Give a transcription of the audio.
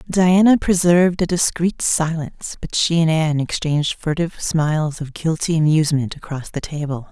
Diana preserved a discreet silence, but she and Anne exchanged furtive smiles of guilty amusement across the table.